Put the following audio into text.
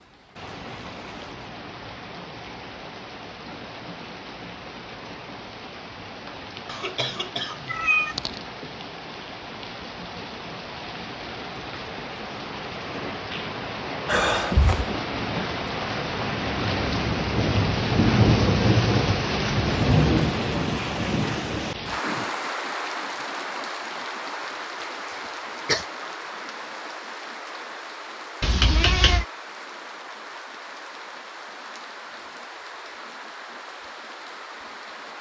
(no speech)